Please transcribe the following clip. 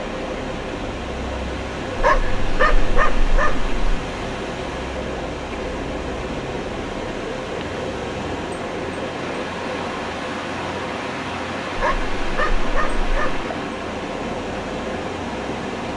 (no speech)